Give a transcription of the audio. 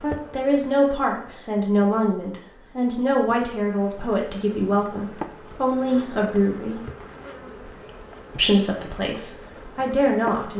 But there is no park, and no monument, and no white-haired old poet to give you welcome. Only a brewery. Of the place. I dare not